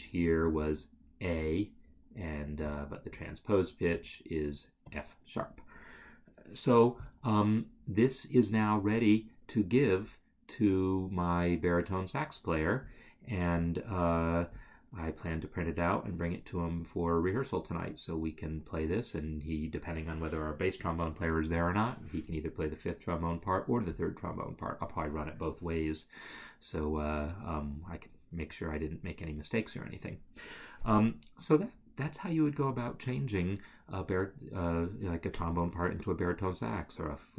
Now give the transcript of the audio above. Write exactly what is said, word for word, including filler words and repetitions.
here was A, and uh, but the transposed pitch is F sharp. So um, this is now ready to give to my baritone sax player, and uh, I plan to print it out and bring it to him for rehearsal tonight so we can play this, and he, depending on whether our bass trombone player is there or not, he can either play the fifth trombone part or the third trombone part. I'll probably run it both ways so uh, um, I can make sure I didn't make any mistakes or anything. Um, so that, that's how you would go about changing a bar uh, like a trombone part into a baritone sax, or a